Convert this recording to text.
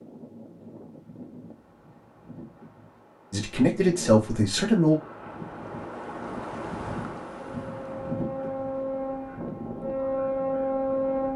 It connected itself with a certain old...